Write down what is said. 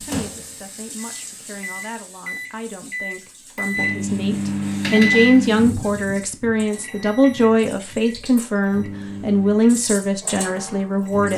plenty of this stuff. Ain't much for carrying all that along, I don't think, grumbled his mate. And Jane's young porter experienced the double joy of faith confirmed and willing service generously rewarded.